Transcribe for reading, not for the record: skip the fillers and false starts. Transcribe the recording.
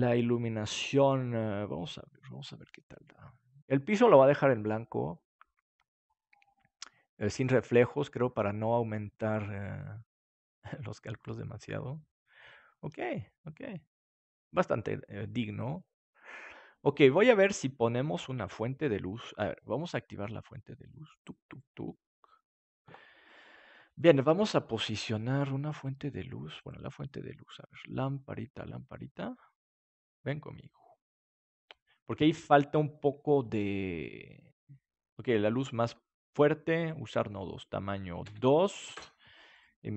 La iluminación, vamos a ver qué tal da. El piso lo va a dejar en blanco, sin reflejos, creo, para no aumentar los cálculos demasiado. Ok. Bastante digno. Ok, voy a ver si ponemos una fuente de luz. A ver, vamos a activar la fuente de luz. Tuc. Bien, vamos a posicionar una fuente de luz. Bueno, la fuente de luz. A ver, lamparita. Ven conmigo. Porque ahí falta un poco de... Ok, la luz más fuerte. Usar nodos tamaño 2.